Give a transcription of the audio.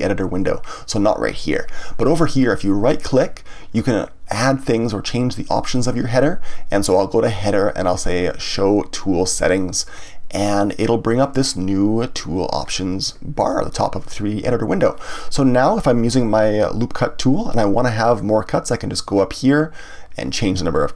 editor window, so not right here. But over here, if you right click, you can add things or change the options of your header. And so I'll go to header and I'll say show tool settings, and it'll bring up this new tool options bar at the top of the 3D editor window. So now if I'm using my loop cut tool and I want to have more cuts, I can just go up here and change the number of